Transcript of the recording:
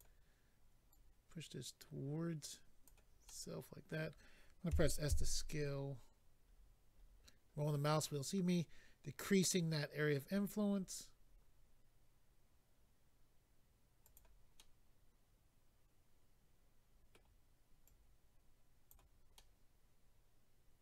push this towards itself like that. I'm going to press S to scale. Roll the mouse wheel. See me decreasing that area of influence.